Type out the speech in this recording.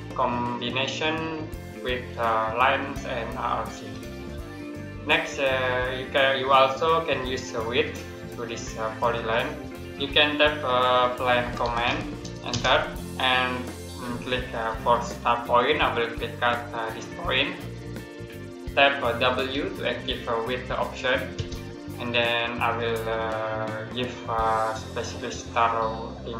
combination with lines and RC. Next, you also can use width to this polyline. You can tap plan command, enter, and click for start point. I will click at this point. Tap W to active width option, and then I will give specific starting